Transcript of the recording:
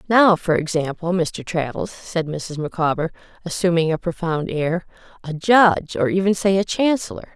"Now, for example, Mr. Traddles," said Mrs. Micawber, assuming a profound air, "a judge, or even say a chancellor,